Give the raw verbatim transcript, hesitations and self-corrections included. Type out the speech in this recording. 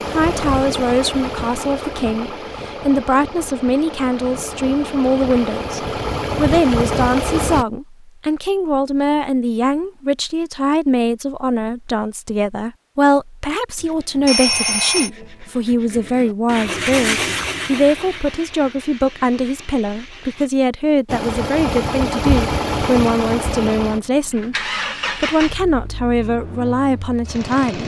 High towers rose from the castle of the king, and the brightness of many candles streamed from all the windows. Within was dance and song, and King Waldemar and the young, richly attired maids of honour danced together. Well, perhaps he ought to know better than she, for he was a very wise bird. He therefore put his geography book under his pillow, because he had heard that was a very good thing to do when one wants to learn one's lesson. But one cannot, however, rely upon it in time.